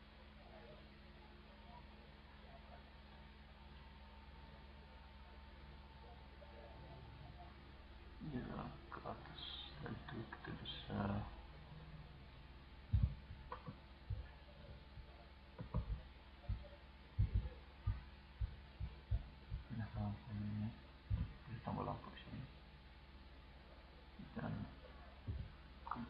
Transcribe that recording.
Ya ke atas, dan itu kita bisa tambah lampu di sini dan